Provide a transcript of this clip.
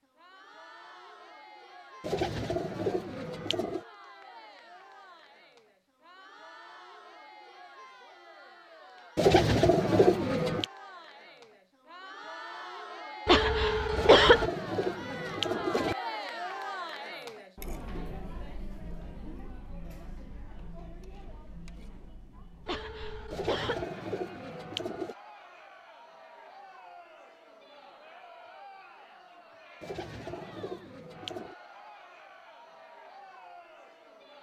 (no speech)